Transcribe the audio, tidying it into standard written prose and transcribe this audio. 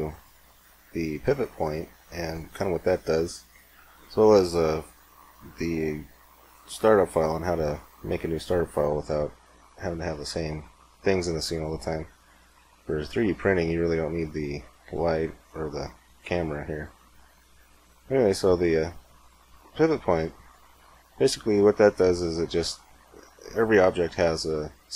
the pivot point and kind of what that does, as well as the startup file and how to make a new startup file without having to have the same things in the scene all the time. For 3D printing, you really don't need the light or the camera here. Anyway, so the pivot point, basically what that does is it just, every object has a